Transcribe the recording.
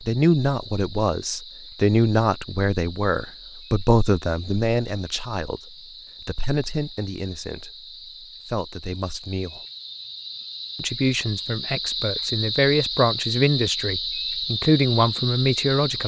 They knew not what it was. They knew not where they were. But both of them, the man and the child, the penitent and the innocent, felt that they must kneel. Contributions from experts in the various branches of industry, including one from a meteorological